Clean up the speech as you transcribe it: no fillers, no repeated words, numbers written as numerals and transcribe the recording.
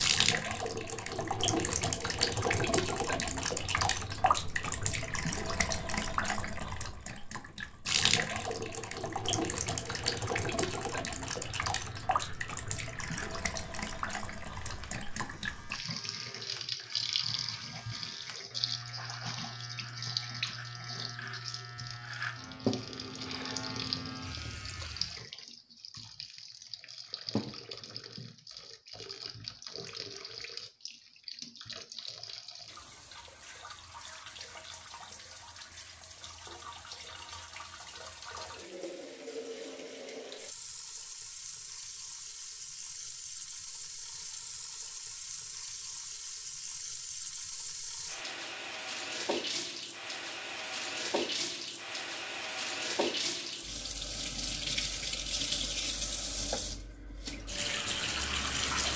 (no speech)